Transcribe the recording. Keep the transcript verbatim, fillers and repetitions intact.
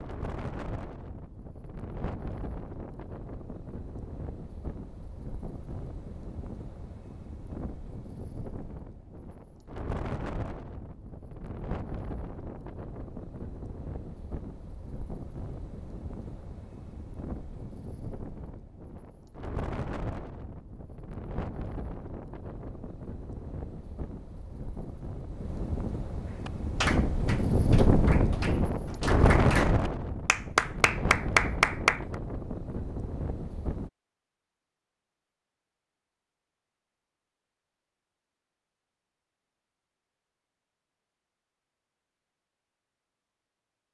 (no speech)